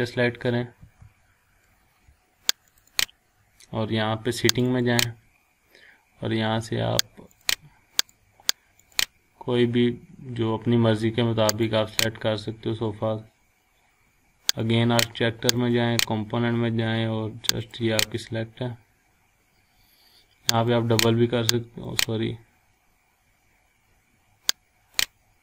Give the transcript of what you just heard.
Select करें और यहाँ पे सेटिंग में जाएं और यहाँ से आप कोई भी जो अपनी मर्ज़ी के मुताबिक आप सेलेक्ट कर सकते हो सोफ़ा। अगेन आर्किटेक्चर में जाएं, कंपोनेंट में जाएं और जस्ट ये आपकी सिलेक्ट है। यहाँ पे आप डबल भी कर सकते हो, सॉरी